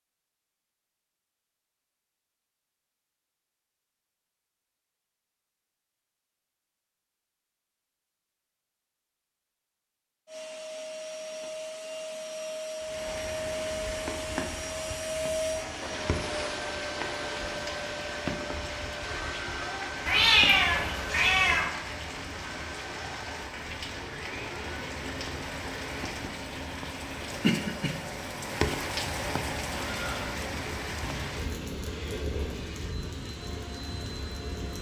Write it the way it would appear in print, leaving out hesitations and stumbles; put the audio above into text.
(no speech)